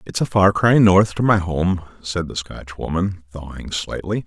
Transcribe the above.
"It's a far cry north to my home," said the Scotch woman, thawing slightly.